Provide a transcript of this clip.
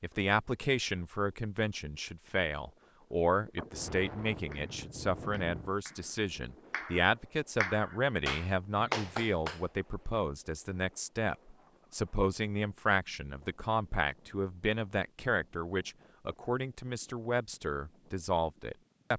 If the application for a convention should fail, or if the State making it should suffer an adverse decision, the advocates of that remedy have not revealed what they proposed as the next step. Supposing the infraction of the compact to have been of that character which, according to Mr. Webster, dissolved it.